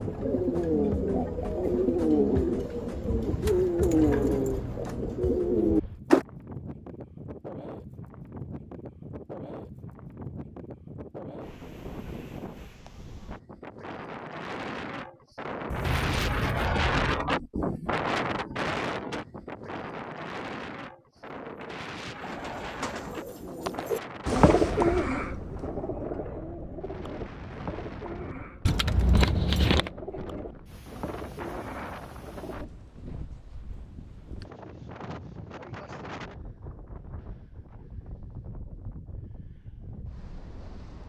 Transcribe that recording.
(no speech)